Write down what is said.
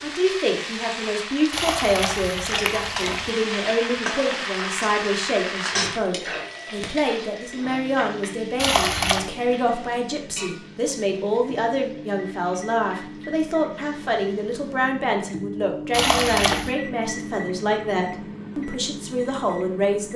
I do think you have the most beautiful tail, Sawyer, said the Dachshund, giving her own little pointer on a sideways shake as she spoke. They played that little Marianne was their baby and was carried off by a gypsy. This made all the other young fowls laugh, for they thought how funny the little brown bantam would look dragging around a great mass of feathers like that, and push it through the hole and raise the